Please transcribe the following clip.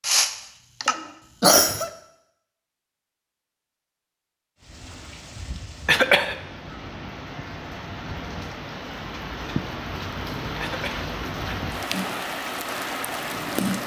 (no speech)